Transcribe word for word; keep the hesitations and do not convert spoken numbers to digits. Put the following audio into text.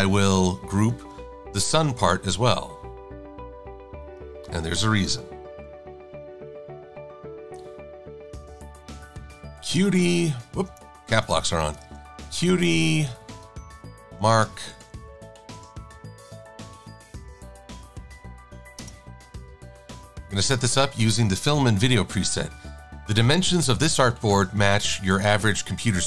I will group the sun part as well. And there's a reason. Cutie, whoop, cap locks are on. Cutie, Mark, I'm going to set this up using the film and video preset. The dimensions of this artboard match your average computer